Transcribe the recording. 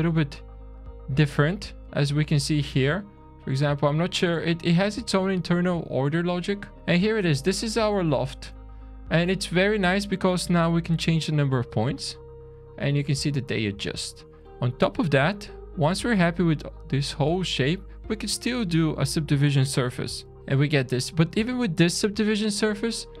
little bit different, as we can see here. For example, I'm not sure, it has its own internal order logic. And here it is. This is our loft. And it's very nice because now we can change the number of points. And you can see that they adjust. On top of that, once we're happy with this whole shape, we can still do a subdivision surface. And we get this. But even with this subdivision surface,